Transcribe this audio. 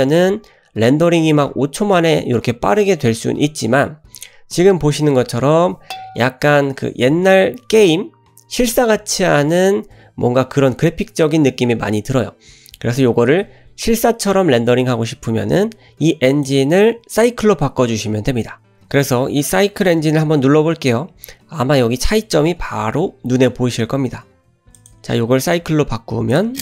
는 렌더링이 막 5초 만에 이렇게 빠르게 될 수는 있지만 지금 보시는 것처럼 약간 그 옛날 게임 실사 같지 않은 뭔가 그런 그래픽적인 느낌이 많이 들어요. 그래서 요거를 실사처럼 렌더링 하고 싶으면은 이 엔진을 사이클로 바꿔주시면 됩니다. 그래서 이 사이클 엔진을 한번 눌러볼게요. 아마 여기 차이점이 바로 눈에 보이실 겁니다. 자, 요걸 사이클로 바꾸면